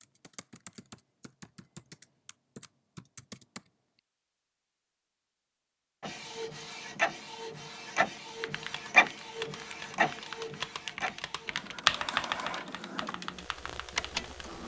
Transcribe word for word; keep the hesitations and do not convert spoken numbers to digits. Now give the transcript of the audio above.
(no speech)